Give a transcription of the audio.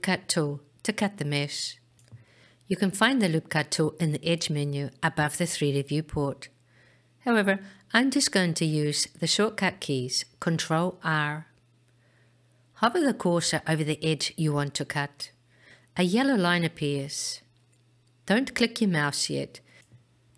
cut tool to cut the mesh. You can find the loop cut tool in the Edge menu above the 3D viewport. However, I'm just going to use the shortcut keys Ctrl-R. Hover the cursor over the edge you want to cut. A yellow line appears. Don't click your mouse yet.